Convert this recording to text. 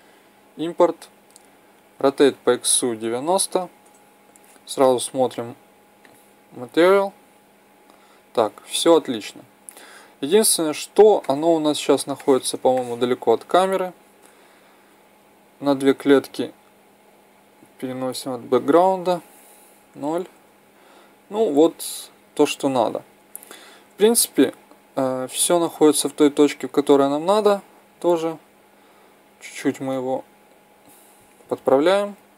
Импорт. Rotate PXU 90. Сразу смотрим Material. Так, все отлично. Единственное, что оно у нас сейчас находится, по-моему, далеко от камеры. На 2 клетки переносим от бэкграунда. 0. Ну вот то, что надо. В принципе, все находится в той точке, в которой нам надо. Тоже чуть-чуть мы его подправляем.